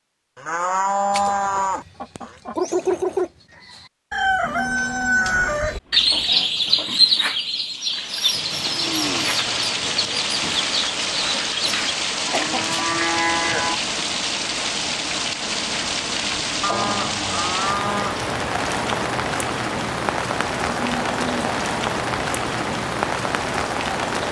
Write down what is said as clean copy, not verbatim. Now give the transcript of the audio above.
(no speech)